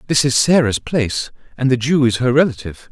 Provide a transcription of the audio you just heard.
This is Sarah's place, and the Jew is her relative.